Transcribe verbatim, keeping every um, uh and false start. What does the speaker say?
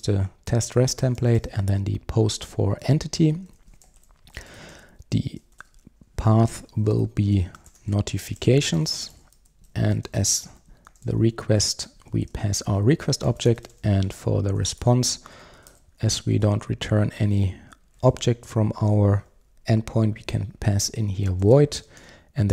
the test rest template and then the post for entity. The path will be notifications, and as the request we pass our request object, and for the response, as we don't return any object from our endpoint, we can pass in here void,